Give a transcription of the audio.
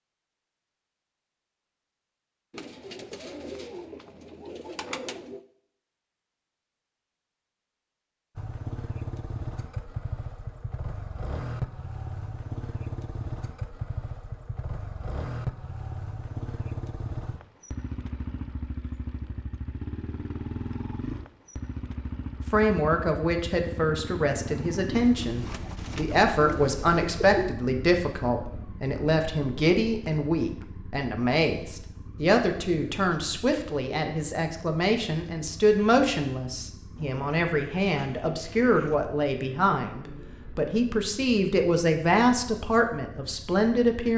framework of which had first arrested his attention. The effort was unexpectedly difficult, and it left him giddy and weak and amazed. The other two turned swiftly at his exclamation and stood motionless. Him on every hand obscured what lay behind, but he perceived it was a vast apartment of splendid appearance.